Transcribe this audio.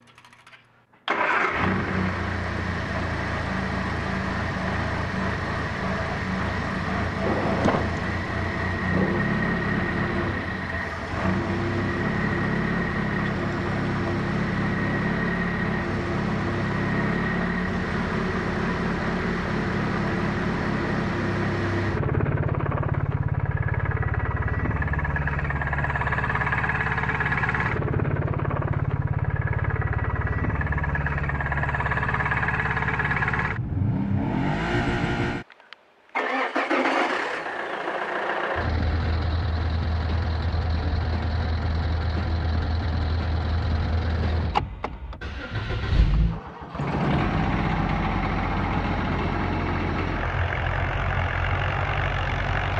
(no speech)